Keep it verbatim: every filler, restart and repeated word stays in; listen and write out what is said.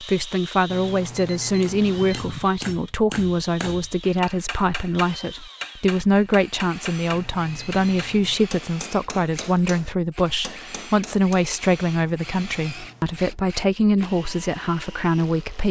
First thing father always did as soon as any work or fighting or talking was over was to get out his pipe and light it. There was no great chance in the old times, with only a few shepherds and stock riders wandering through the bush, once in a way straggling over the country. Out of it by taking in horses at half a crown a week apiece.